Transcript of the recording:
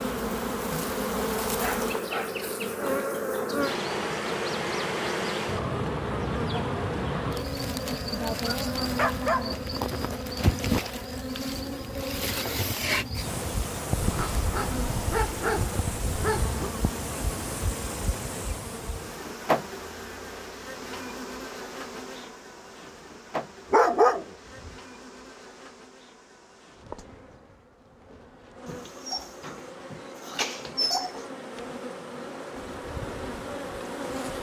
(no speech)